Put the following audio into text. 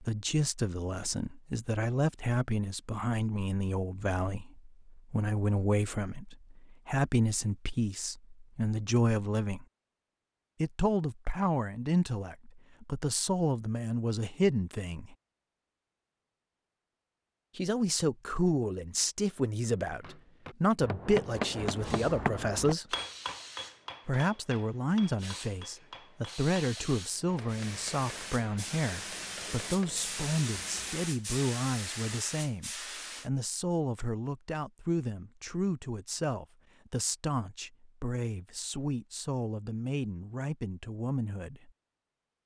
The gist of the lesson is that I left happiness behind me in the old valley when I went away from it. Happiness and peace and the joy of living. It told of power and intellect, but the soul of the man was a hidden thing. She's always so cool and stiff when he's about. Not a bit like she is with the other professors. Perhaps there were lines on her face, a thread or two of silver in the soft brown hair, but those splendid, steady blue eyes were the same, and the soul of her looked out through them, true to itself, the staunch, brave, sweet soul of the maiden ripened to womanhood.